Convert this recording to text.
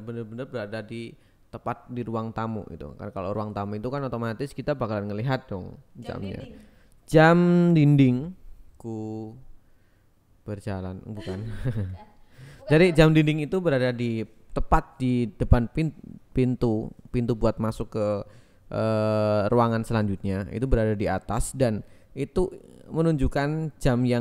benar-benar berada tepat di ruang tamu gitu. Karena kalau ruang tamu itu kan otomatis kita bakalan ngelihat dong jamnya. Jam dinding ku berjalan bukan. Jadi jam dinding itu berada tepat di depan pintu buat masuk ke ruangan selanjutnya. Itu berada di atas dan itu menunjukkan jam yang